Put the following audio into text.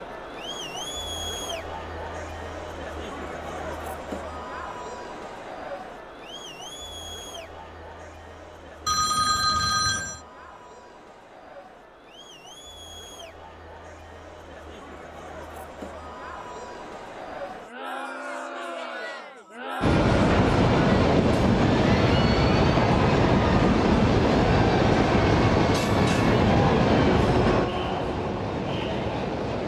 (no speech)